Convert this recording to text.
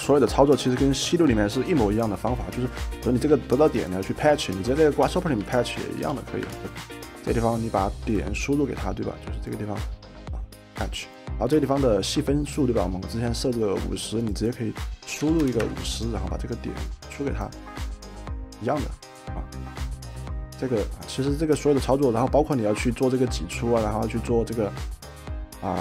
所有的操作其实跟 C6里面是一模一样的方法，就是比如你这个得到点你要去 patch， 你在这个 Grasshopper 里面 patch 也一样的可以。这地方你把点输入给它，对吧？就是这个地方patch。然后这个地方的细分数，对吧？我们之前设个50，你直接可以输入一个50，然后把这个点输给它，一样的啊。这个其实这个所有的操作，然后包括你要去做这个挤出啊，然后去做这个